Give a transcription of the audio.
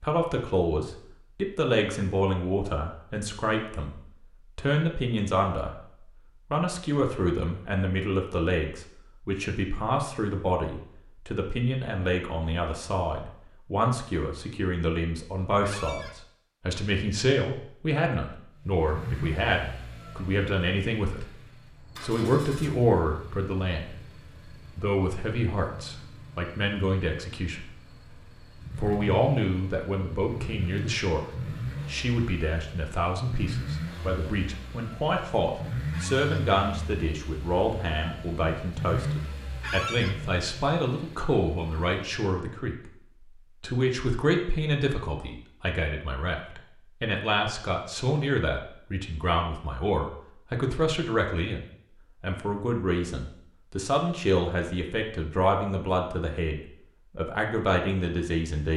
Cut off the claws, dip the legs in boiling water and scrape them. Turn the pinions under. Run a skewer through them and the middle of the legs, which should be passed through the body, to the pinion and leg on the other side, one skewer securing the limbs on both sides. As to making sail, we had none, nor, if we had, could we have done anything with it. So we worked at the oar toward the land, though with heavy hearts, like men going to execution. For we all knew that when the boat came near the shore, she would be dashed in 1,000 pieces by the breach when quite hot, servant garnished the dish with rolled ham or bacon toasted. At length I spied a little cove on the right shore of the creek, to which with great pain and difficulty I guided my raft, and at last got so near that, reaching ground with my oar, I could thrust her directly in, and for a good reason. The sudden chill has the effect of driving the blood to the head, of aggravating the disease indeed.